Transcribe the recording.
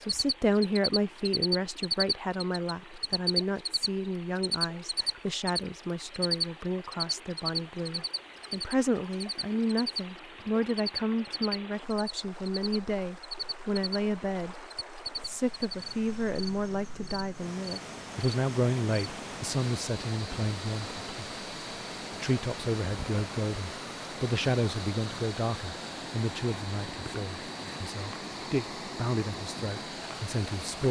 So sit down here at my feet and rest your bright head on my lap, that I may not see in your young eyes the shadows my story will bring across their bonny blue. And presently I knew nothing, nor did I come to my recollection for many a day, when I lay abed, sick of a fever and more like to die than live. It was now growing late. The sun was setting in the plains mournfully. The treetops overhead glowed golden, but the shadows had begun to grow darker, and the chill of the night had fallen. And so Dick bounded at his throat and sent his